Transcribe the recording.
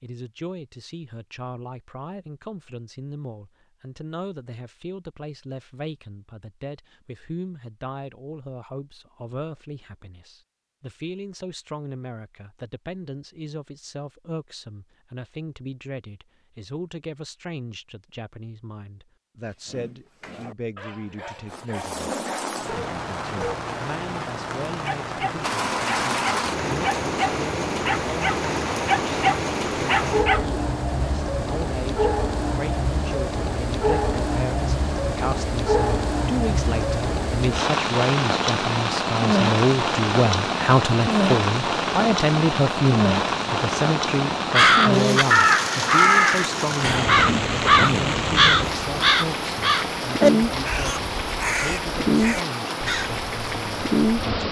It is a joy to see her childlike pride and confidence in them all, and to know that they have filled the place left vacant by the dead with whom had died all her hopes of earthly happiness. The feeling so strong in America that dependence is of itself irksome and a thing to be dreaded is altogether strange to the Japanese mind. That said, we beg the reader to take note of it. A man has well great children neglect their parents and cast themselves 2 weeks later, amid such rain as Japanese skies know all too well how to let fall. I attended her funeral at the cemetery of Aoyama. The feeling so strong in my heart